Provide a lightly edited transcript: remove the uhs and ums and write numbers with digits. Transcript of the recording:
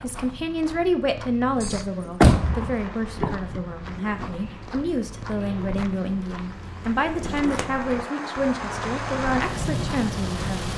His companions' ready wit and knowledge of the world, the very worst part of the world, unhappily, amused the languid Anglo-Indian, and by the time the travelers reached Winchester, they were on excellent terms with each other.